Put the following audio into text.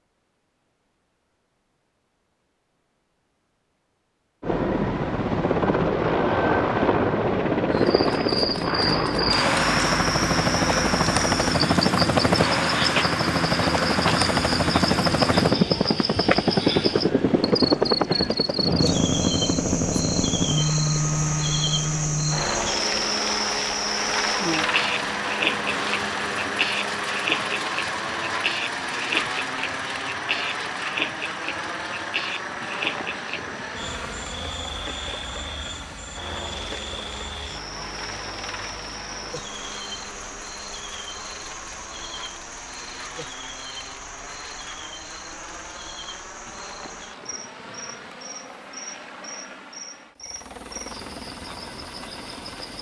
(no speech)